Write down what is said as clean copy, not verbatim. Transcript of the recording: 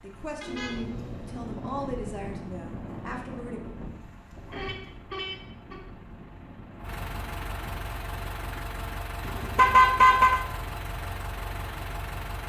They question you, tell them all they desire to know, and afterward